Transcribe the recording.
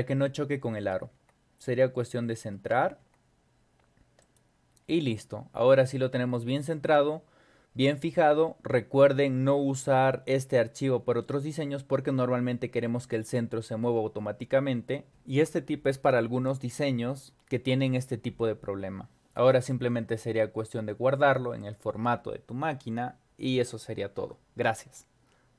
que no choque con el aro. Sería cuestión de centrar. Y listo. Ahora sí lo tenemos bien centrado, bien fijado. Recuerden no usar este archivo por otros diseños porque normalmente queremos que el centro se mueva automáticamente. Y este tip es para algunos diseños que tienen este tipo de problema. Ahora simplemente sería cuestión de guardarlo en el formato de tu máquina y eso sería todo. Gracias.